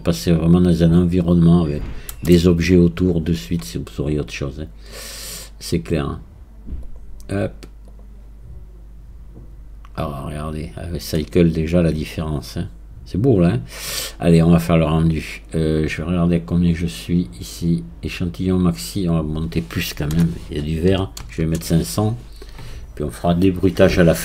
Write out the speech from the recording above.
Passer vraiment dans un environnement avec des objets autour de suite si vous sauriez autre chose. Hein. C'est clair. Hein. Hop. Alors regardez, avec Cycle déjà la différence. Hein. C'est beau là. Hein. Allez, on va faire le rendu. Je vais regarder combien je suis ici. Échantillon maxi, on va monter plus quand même. Il y a du vert. Je vais mettre 500. Puis on fera des bruitages à la fin.